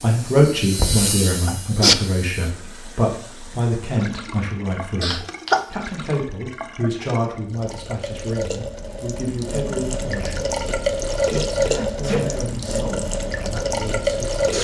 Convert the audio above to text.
I wrote you, my dear Emma, about Horatio, but by the Kent I shall write fully. Captain Capel, who is charged with my dispatches forever, will give you every information.